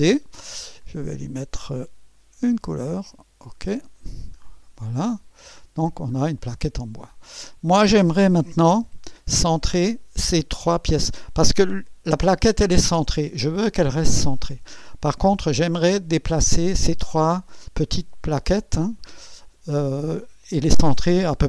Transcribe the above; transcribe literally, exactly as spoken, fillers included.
D. Je vais lui mettre une couleur. OK. Voilà. Donc, on a une plaquette en bois. Moi, j'aimerais maintenant centrer ces trois pièces. Parce que la plaquette, elle est centrée. Je veux qu'elle reste centrée. Par contre, j'aimerais déplacer ces trois petites plaquettes hein, euh, et les centrer à peu